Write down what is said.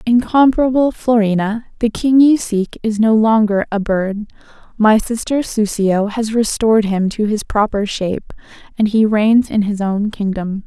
Incomparable Florina, the king you seek is no longer a bird. My sister Susio has restored him to his proper shape, and he reigns in his own kingdom.